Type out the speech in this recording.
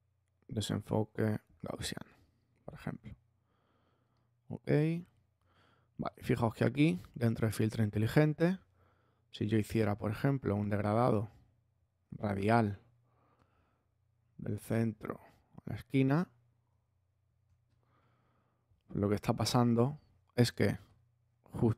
desenfoque gaussiano, por ejemplo. Ok. Vale, fijaos que aquí, dentro de filtro inteligente, si yo hiciera, por ejemplo, un degradado radial del centro a la esquina, lo que está pasando es que